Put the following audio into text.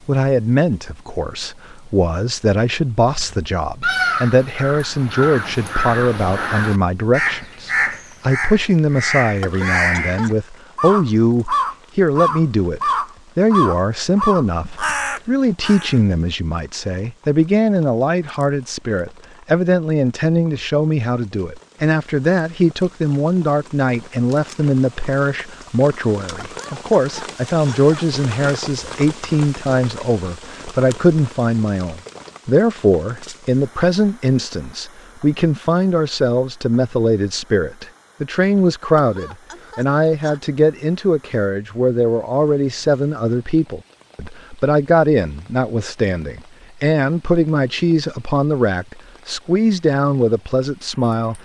What I had meant, of course, was that I should boss the job, and that Harris and George should potter about under my directions, I pushing them aside every now and then with, "Oh, you, here, let me do it." There you are, simple enough, really teaching them, as you might say. They began in a light-hearted spirit, evidently intending to show me how to do it. And after that, he took them one dark night and left them in the parish mortuary. Of course, I found George's and Harris's 18 times over, but I couldn't find my own. Therefore, in the present instance, we confined ourselves to methylated spirit. The train was crowded, and I had to get into a carriage where there were already 7 other people. But I got in, notwithstanding, and, putting my cheese upon the rack, squeezed down with a pleasant smile